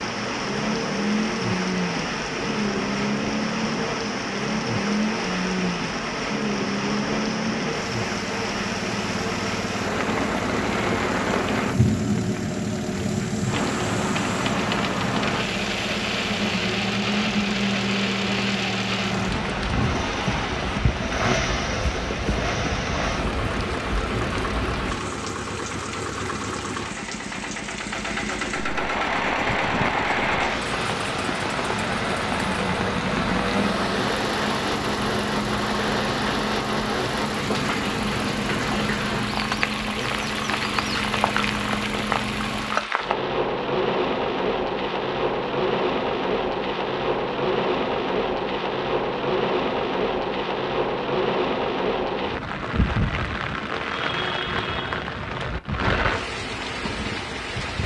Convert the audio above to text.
(no speech)